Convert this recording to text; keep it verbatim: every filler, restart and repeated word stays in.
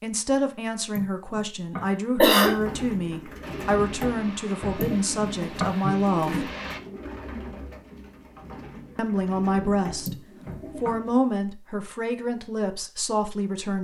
Instead of answering her question, I drew her nearer to me. I returned to the forbidden subject of my love, trembling on my breast. For a moment, her fragrant lips softly returned